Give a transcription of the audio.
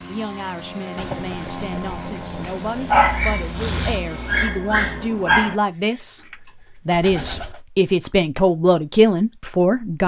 The young Irishman ain't the man to stand nonsense for nobody, but a little air be the one to do a deed like this. That is, if it's been cold-blooded killing before.